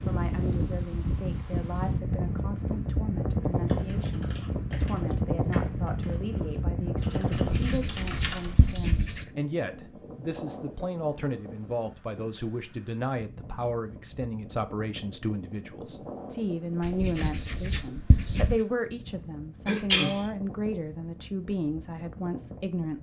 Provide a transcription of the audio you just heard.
For my undeserving sake their lives have been a constant torment of renunciation, a torment they have not sought to alleviate by the exchange of a single glance of understanding. And yet, this is the plain alternative involved by those who wish to deny it the power of extending its operations to individuals. Perceive in my new emancipation that they were each of them something more and greater than the two beings I had once ignorantly